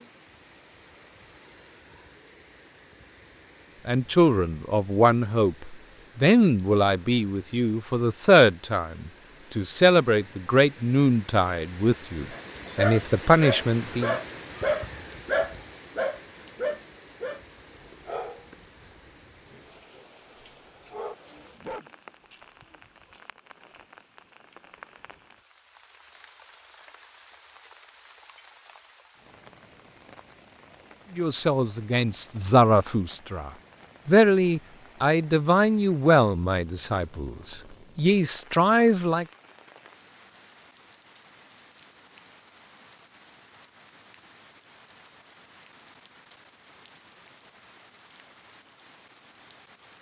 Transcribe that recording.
and children of one hope. Then will I be with you for the third time, to celebrate the great noontide with you. And if the punishment be... yourselves against Zarathustra. Verily, I divine you well, my disciples. Ye strive like...